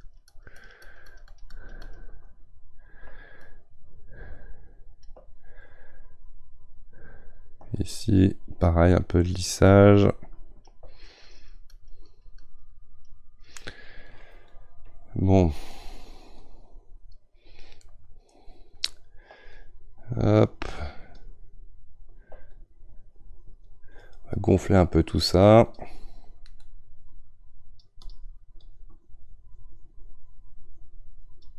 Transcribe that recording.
Ici, pareil, un peu de lissage. Bon. Hop. On va gonfler un peu tout ça.